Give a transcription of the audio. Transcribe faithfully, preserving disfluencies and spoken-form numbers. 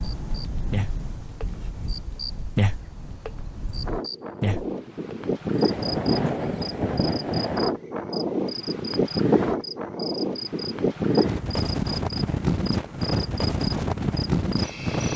Yeah. Yeah. Yeah.